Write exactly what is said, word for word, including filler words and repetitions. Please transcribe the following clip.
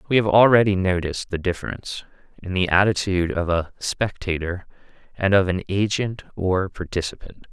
We have already noticed the difference in the attitude of a spectator and of an agent or participant.